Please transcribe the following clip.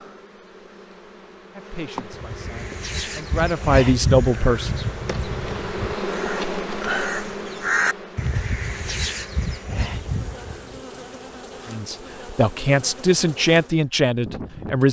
Have patience, my son, and gratify these noble persons. Thou canst disenchant the enchanted, and